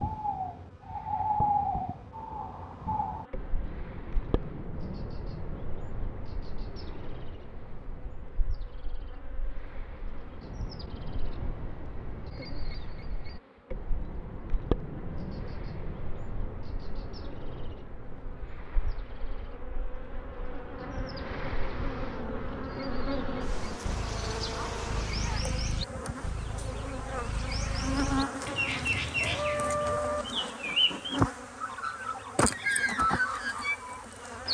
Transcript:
(no speech)